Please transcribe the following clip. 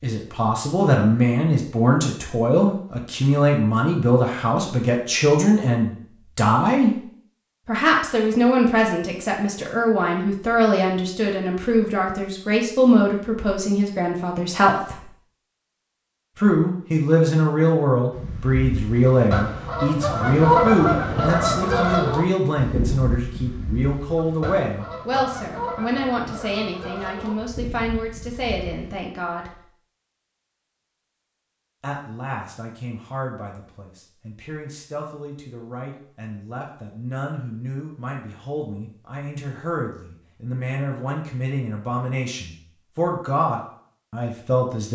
Is it possible that a man is born to toil, accumulate money, build a house, beget children, and die? Perhaps there was no one present except Mr. Irwine who thoroughly understood and approved Arthur's graceful mode of proposing his grandfather's health. True, he lives in a real world, breathes real air, eats real food, and then sleeps under real blankets in order to keep real cold away. Well, sir, when I want to say anything, I can mostly find words to say it in, thank God. At last I came hard by the place, and peering stealthily to the right and left that none who knew might behold me, I entered hurriedly, in the manner of one committing an abomination. For God, I felt as